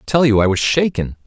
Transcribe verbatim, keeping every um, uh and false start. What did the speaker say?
Tell you I was shaken.